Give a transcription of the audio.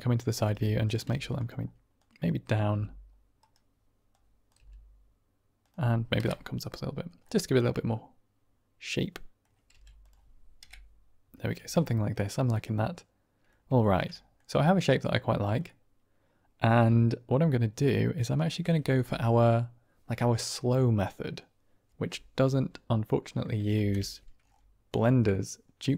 come into the side view and just make sure that I'm coming maybe down. And maybe that one comes up a little bit. Just give it a little bit more shape. There we go, something like this. I'm liking that. All right, so I have a shape that I quite like. And what I'm going to do is I'm actually going to go for our slow method, which doesn't unfortunately use Blender's